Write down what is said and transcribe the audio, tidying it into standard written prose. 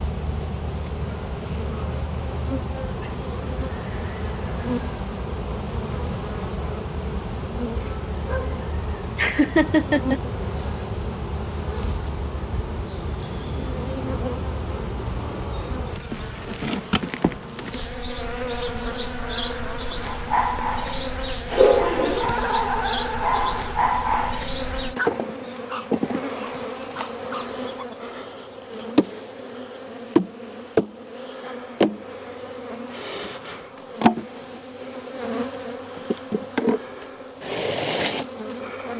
(no speech)